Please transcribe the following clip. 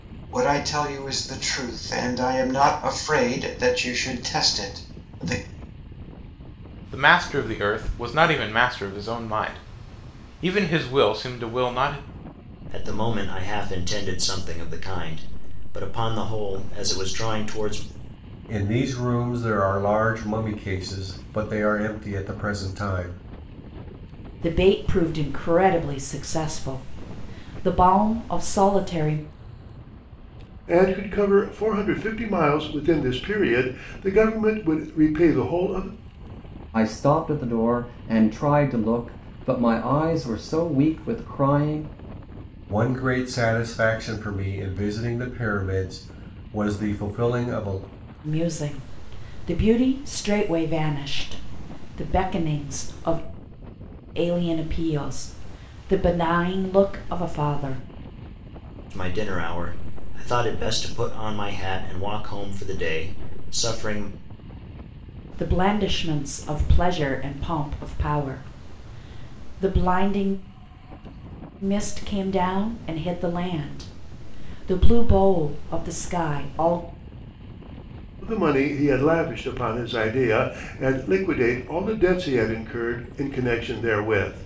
What I tell you is the truth, and I am not afraid that you should test it. The master of the earth was not even master of his own mind. Even his will seemed to will not... At the moment I half intended something of the kind, but upon the whole, as it was drawing towards... In these rooms there are large mummy cases, but they are empty at the present time. The bait proved incredibly successful. The balm of solitary... and could cover 450 miles within this period, the government would repay the whole of... I stopped at the door and tried to look, but my eyes were so weak with crying. One great satisfaction for me in visiting the pyramids was the fulfilling of a... Musing. The beauty straightway vanished. The beckonings of alien appeals. The benign look of a father. My dinner hour, I thought it best to put on my hat and walk home for the day, suffering... The blandishments of pleasure and pomp of power. The blinding mist came down and hid the land. The blue bowl of the sky, all... The money he had lavished upon his idea, and liquidate all the debts he had incurred in connection therewith.